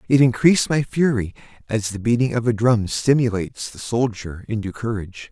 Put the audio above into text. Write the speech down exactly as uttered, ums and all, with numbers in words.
It increased my fury as the beating of a drum stimulates the soldier into courage.